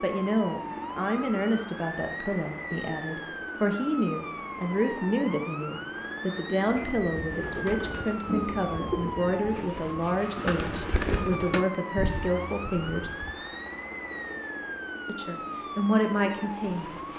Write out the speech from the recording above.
But I'm in earnest about that pillow," he added, for he knew, and Ruth knew that he knew, that the down pillow with its rich crimson cover embroidered with a large H was the work of her skillful fingers. "And what it might contain.